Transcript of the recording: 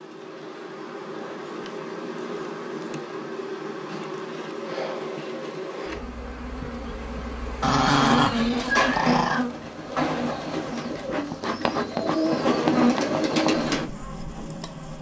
(no speech)